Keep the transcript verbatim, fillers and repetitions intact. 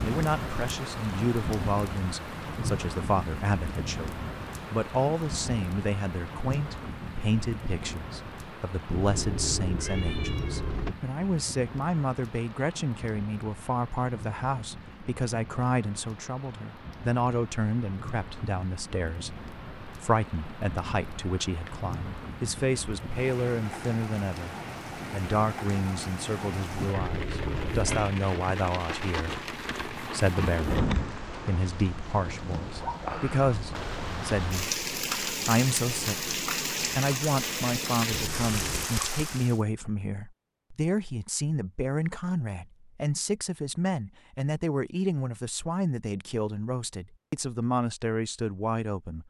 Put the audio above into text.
They were not precious and beautiful volumes such as the Father Abbot had showed me, but all the same they had their quaint, painted pictures of the blessed saints and angels. When I was sick, my mother bade Gretchen carry me to a far part of the house, because I cried and so troubled her. Then Otto turned and crept down the stairs, frightened at the height to which he had climbed. His face was paler and thinner than ever, and dark rings encircled his blue eyes. "Dost thou know why thou art here?" said the Baron, in his deep, harsh voice. "Because," said he, "I am so sick, and I want my father to come and take me away from here." There he had seen the Baron Conrad and six of his men, and that they were eating one of the swine that they had killed and roasted. The gates of the monastery stood wide open,